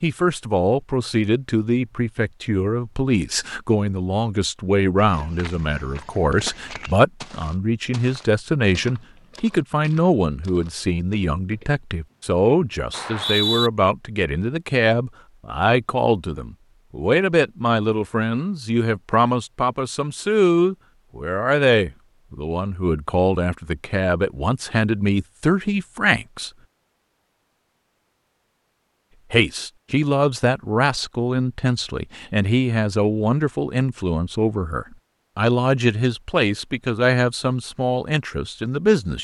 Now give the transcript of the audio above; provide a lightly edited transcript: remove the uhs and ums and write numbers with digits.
He first of all proceeded to the Prefecture of Police, going the longest way round as a matter of course, but on reaching his destination he could find no one who had seen the young detective. So, just as they were about to get into the cab, I called to them, "Wait a bit, my little friends. You have promised Papa some sous. Where are they?" The one who had called after the cab at once handed me 30 francs. Haste. She loves that rascal intensely, and he has a wonderful influence over her. I lodge at his place because I have some small interest in the business,